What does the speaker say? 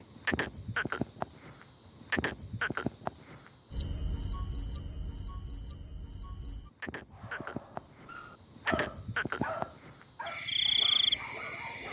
(no speech)